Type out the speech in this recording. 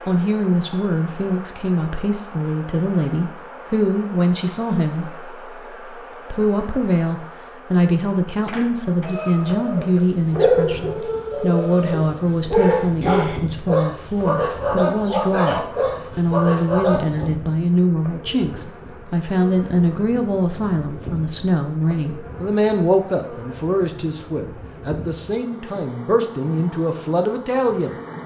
On hearing this word, Felix came up hastily to the lady, who, when she saw him, threw up her veil, and I beheld a countenance of angelic beauty and expression. No wood, however, was placed on the earth which formed the floor, but it was dry, and although the wind entered it by innumerable chinks, I found it an agreeable asylum from the snow and rain. The man woke up and flourished his whip, at the same time bursting into a flood of Italian.